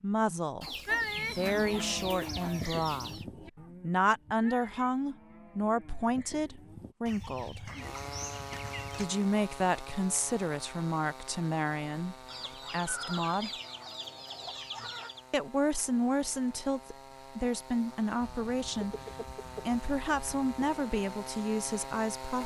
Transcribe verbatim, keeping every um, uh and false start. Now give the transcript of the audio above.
Muzzle, very short and broad, not underhung nor pointed, wrinkled. Did you make that considerate remark to Marion? Asked Maud. It worse and worse until th there's been an operation, and perhaps we'll never be able to use his eyes pro